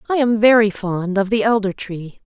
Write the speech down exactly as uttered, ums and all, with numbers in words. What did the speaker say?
I am very fond of the elder tree.